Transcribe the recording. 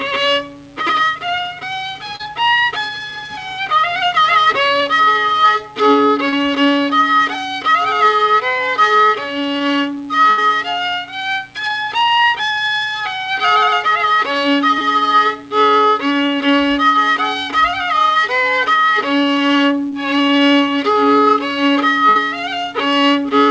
(no speech)